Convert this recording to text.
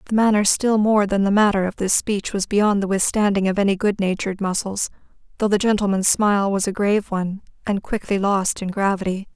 The manner still more than the matter of this speech was beyond the withstanding of any good-natured muscles, though the gentleman's smile was a grave one, and quickly lost in gravity.